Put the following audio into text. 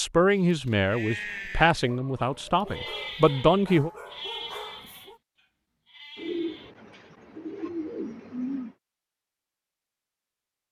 spurring his mare was passing them without stopping. But Don Quixote...